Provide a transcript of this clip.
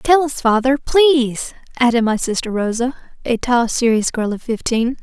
"Tell us, father, please," added my sister Rosa, a tall, serious girl of 15.